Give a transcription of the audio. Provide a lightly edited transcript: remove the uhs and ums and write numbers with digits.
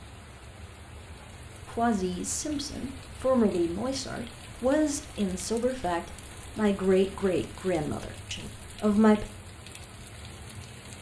Kwasi Simpson, formerly Moissart, was, in sober fact, my great-great-grandmother of my